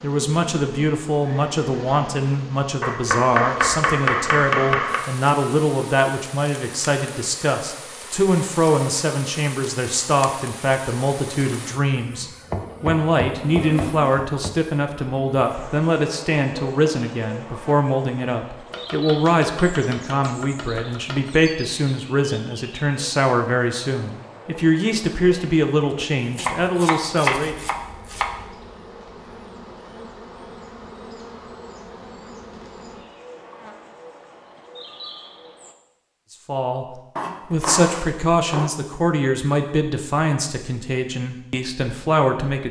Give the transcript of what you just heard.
There was much of the beautiful, much of the wanton, much of the bizarre, something of the terrible, and not a little of that which might have excited disgust. To and fro in the 7 chambers there stalked, in fact, a multitude of dreams. When light, knead in flour till stiff enough to mold up, then let it stand till risen again, before molding it up. It will rise quicker than common wheat bread, and should be baked as soon as risen, as it turns sour very soon. If your yeast appears to be a little changed, add a little celery. Fall. With such precautions, the courtiers might bid defiance to contagion, yeast and flour to make a